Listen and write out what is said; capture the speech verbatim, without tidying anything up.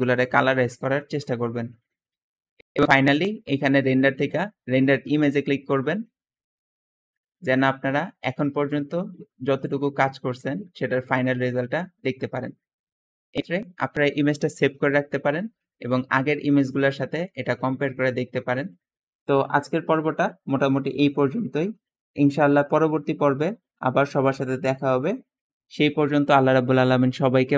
গুলারে colourise করার চেষ্টা করবেন। এবং ফাইনালি এখানে রেন্ডার থেকে রেন্ডার ইমেজে ক্লিক করবেন, যেন আপনারা এখন পর্যন্ত যতটুকু কাজ করছেন সেটার ফাইনাল রেজাল্টটা দেখতে পারেন। এক্ষেত্রে আপনারা ইমেজটা সেভ করে রাখতে পারেন এবং আগের ইমেজগুলোর সাথে এটা কম্পেয়ার করে দেখতে পারেন। তো আজকের পর্বটা মোটামুটি এই পর্যন্তই। ইনশাআল্লাহ পরবর্তী পর্বে আবার সবার সাথে দেখা হবে। সেই পর্যন্ত আল্লাহ রাব্বুল আলামিন সবাইকে